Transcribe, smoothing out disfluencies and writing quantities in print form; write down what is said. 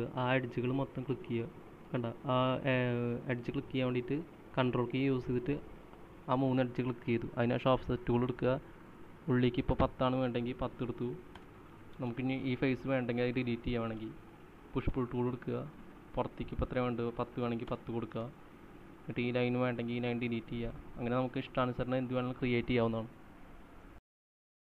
ആ എഡ്ജുകൾ മൊത്തം ക്ലിക്ക് ചെയ്യുക. കണ്ട ആ എഡ്ജ് ക്ലിക്ക് ചെയ്യാൻ വേണ്ടിയിട്ട് കൺട്രോൾ കീ യൂസ് ചെയ്തിട്ട് ആ 3 എഡ്ജ് ക്ലിക്ക് ചെയ്തു. അതിനുശേഷം ഓഫ്സെറ്റ് ടൂൾ എടുക്കുക. ഉള്ളിലേക്ക് ഇപ്പോൾ 10 വേണ്ടെങ്കിൽ 10 എടുത്തു. നമുക്കിനി ഈ ഫേസ് വേണ്ടെങ്കിൽ അത് ഡിലീറ്റ് ചെയ്യുകയാണെങ്കിൽ പുഷ് പുൾ ടൂൾ എടുക്കുക. പുറത്തേക്ക് ഇപ്പോൾ എത്ര വേണ്ടത് 10 വേണമെങ്കിൽ 10 കൊടുക്കുക. എന്നിട്ട് ഈ ലൈൻ വേണ്ടെങ്കിൽ ഈ ലൈൻ ഡിലീറ്റ് ചെയ്യുക. അങ്ങനെ നമുക്ക് ഇഷ്ടാനുസരണം എന്ത് വേണമെങ്കിലും ക്രിയേറ്റ് ചെയ്യാവുന്നതാണ്.